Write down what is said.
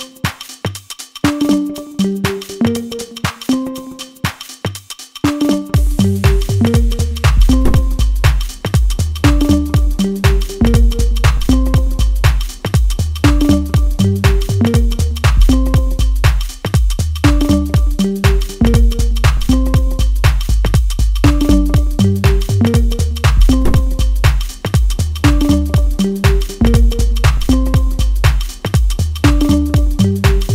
(no speech)